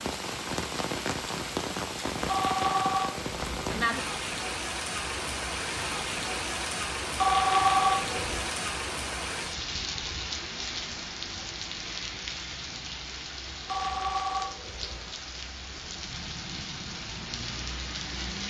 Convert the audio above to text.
(no speech)